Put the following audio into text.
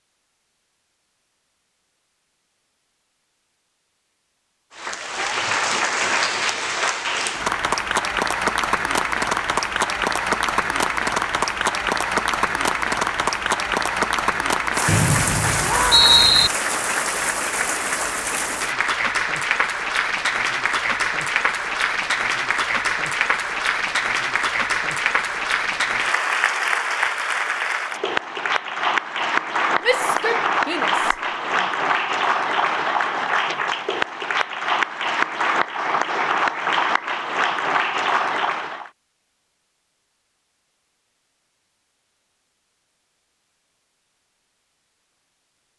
(no speech)